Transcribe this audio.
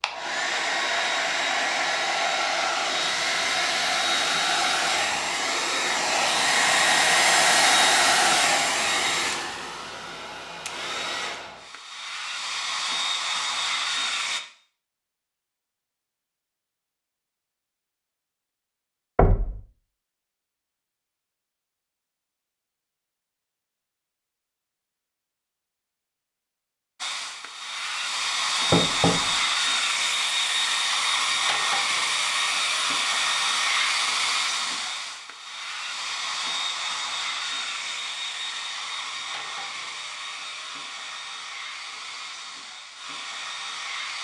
(no speech)